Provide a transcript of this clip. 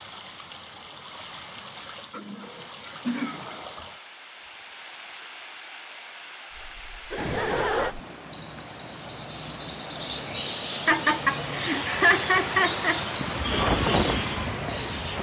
(no speech)